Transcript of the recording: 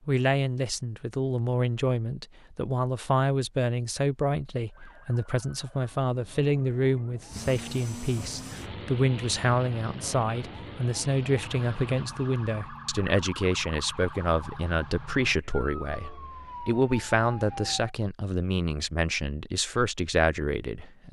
We lay and listened with all the more enjoyment that while the fire was burning so brightly, and the presence of my father filling the room with safety and peace, the wind was howling outside and the snow drifting up against the window. Education is spoken of in a depreciatory way. It will be found that the second of the meanings mentioned is first exaggerated,